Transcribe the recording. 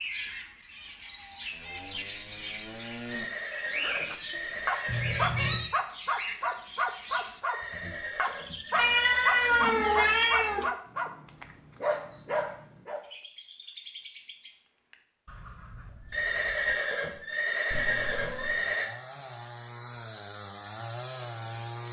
(no speech)